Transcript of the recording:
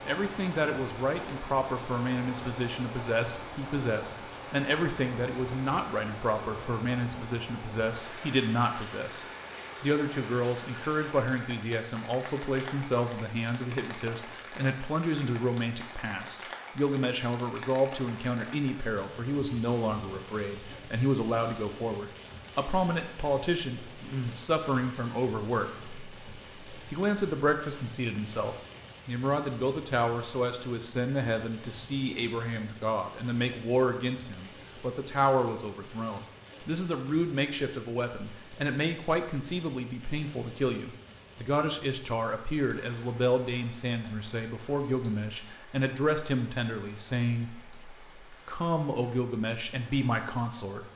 Everything that it was right and proper for a man in his position to possess, he possessed, and everything that it was not right and proper for a man in his position to possess, he did not possess. The other two girls, encouraged by her enthusiasm, also placed themselves in the hands of the hypnotist and had plunges into the romantic past. Gilgamesh, however, resolved to encounter any peril, for he was no longer afraid, and he was allowed to go forward. A prominent politician, suffering from overwork. He glanced at the breakfast and seated himself. Nimrod had built a tower so as to ascend to heaven to see Abraham's God, and to make war against him, but the tower was overthrown. This is a rude makeshift of a weapon, and it may quite conceivably be painful to kill you. The goddess Ishtar appeared as La Belle Dame Sans Mercy before Gilgamesh, and addressed him tenderly, saying, "Come, O Gilgamesh, and be my consort."